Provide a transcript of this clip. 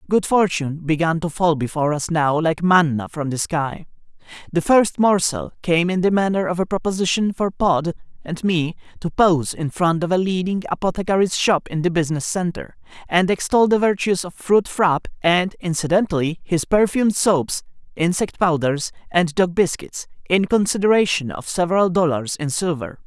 Good fortune began to fall before us now like manna from the sky. The first morsel came in the manner of a proposition for Pod and me to pose in front of a leading apothecary's shop in the business center, and extol the virtues of fruit frap and, incidentally, his perfumed soaps, insect powders, and dog biscuits, in consideration of several dollars in silver.